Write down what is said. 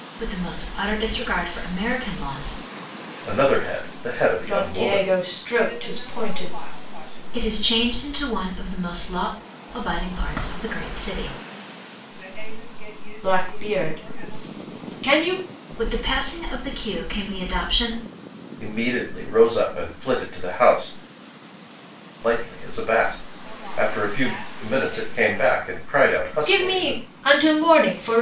with the most utter disregard for American laws. Another head, the head of the young woman. Don Diego stroked his pointed. It has changed into one of the most law-abiding parts of the great city. Blackbeard. Can you? With the passing of the queue came the adoption. Immediately rose up and flitted to the house, lightly as a bat. After a few minutes it came back and cried out huskily. Give me until morning for